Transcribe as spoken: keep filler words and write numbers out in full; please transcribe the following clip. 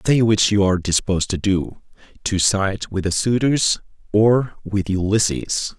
thing which you are disposed to do, to side with the suitors or with Ulysses.